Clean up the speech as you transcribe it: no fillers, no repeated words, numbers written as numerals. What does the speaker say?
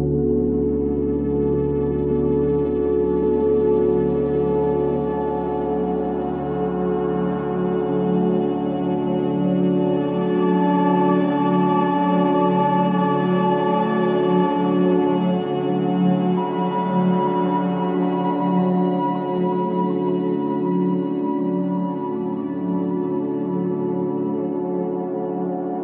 (no speech)